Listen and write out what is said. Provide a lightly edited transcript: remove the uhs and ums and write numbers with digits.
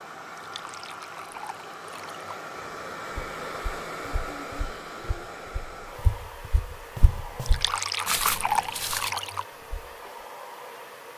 (no speech)